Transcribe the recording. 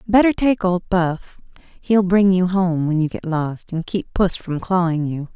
Better take old Buff. He'll bring you home when you get lost and keep Puss from clawing you.